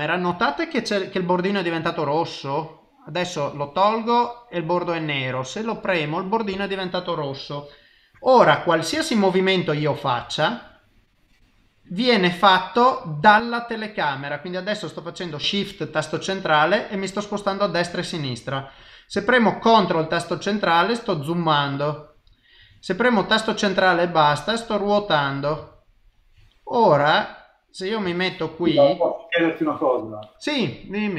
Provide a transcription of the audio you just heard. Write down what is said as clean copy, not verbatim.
Notate che il bordino è diventato rosso? Adesso lo tolgo e il bordo è nero. Se lo premo il bordino è diventato rosso. Ora qualsiasi movimento io faccia viene fatto dalla telecamera. Quindi adesso sto facendo Shift tasto centrale e mi sto spostando a destra e a sinistra. Se premo CTRL tasto centrale sto zoomando. Se premo tasto centrale e basta sto ruotando. Ora se io mi metto qui... Posso chiederti una cosa? Sì, dimmi.